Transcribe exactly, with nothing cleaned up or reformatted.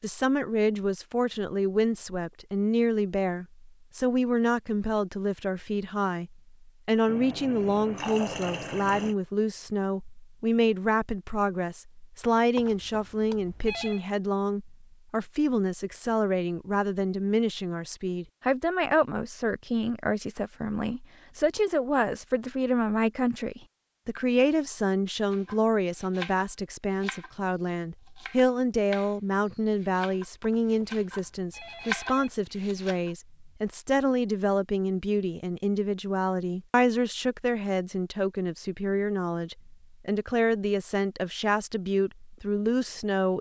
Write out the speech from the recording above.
The summit ridge was fortunately windswept and nearly bare, so we were not compelled to lift our feet high, and on reaching the long home slopes laden with loose snow we made rapid progress, sliding and shuffling and pitching headlong, our feebleness accelerating rather than diminishing our speed. "I've done my utmost, Sir King," Archie said firmly, "such as it was, for the freedom of my country." The creative sun shone glorious on the vast expanse of cloudland, hill and dale, mountain and valley springing into existence responsive to his rays, and steadily developing in beauty and individuality. Advisors shook their heads in token of superior knowledge, and declared the ascent of Shasta Butte through loose snow